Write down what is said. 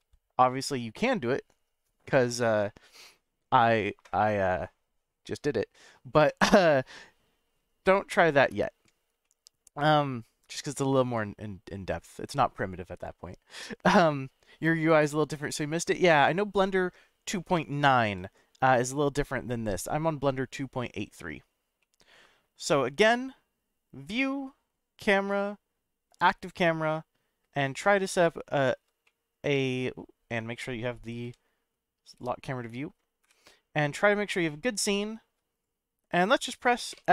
obviously you can do it because I just did it, but don't try that yet. Just because it's a little more in depth. It's not primitive at that point. Your UI is a little different, so you missed it. Yeah, I know Blender 2.9 is a little different than this. I'm on Blender 2.83. So again, view, camera, active camera, and try to set up and make sure you have the lock camera to view, and try to make sure you have a good scene. And let's just press